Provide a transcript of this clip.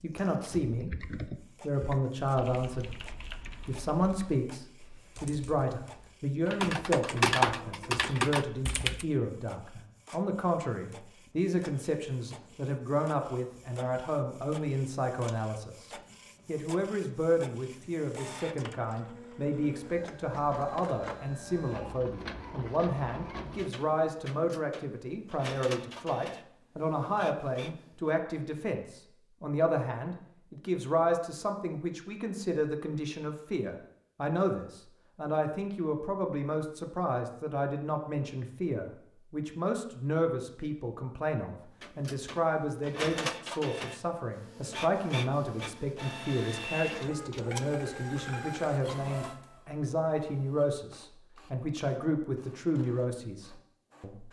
"You cannot see me." Whereupon the child answered, "If someone speaks, it is brighter. The yearning felt in darkness is converted into the fear of darkness." On the contrary, these are conceptions that have grown up with and are at home only in psychoanalysis. Yet whoever is burdened with fear of this second kind may be expected to harbour other and similar phobia. On the one hand, it gives rise to motor activity, primarily to flight, and on a higher plane, to active defence. On the other hand, it gives rise to something which we consider the condition of fear. I know this, and I think you are probably most surprised that I did not mention fear, which most nervous people complain of and describe as their greatest source of suffering. A striking amount of expectant fear is characteristic of a nervous condition which I have named anxiety neurosis, and which I group with the true neuroses.